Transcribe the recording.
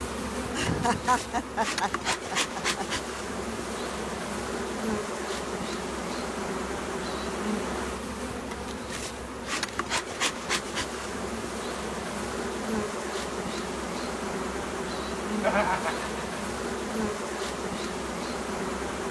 (no speech)